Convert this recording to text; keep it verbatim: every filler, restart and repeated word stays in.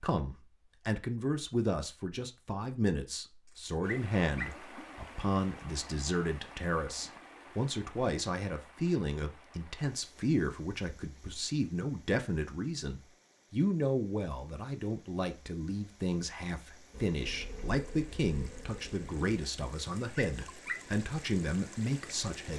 Come and converse with us for just five minutes, sword in hand, upon this deserted terrace. Once or twice I had a feeling of intense fear for which I could perceive no definite reason. You know well that I don't like to leave things half-finished. Like the king, touch the greatest of us on the head, and touching them make such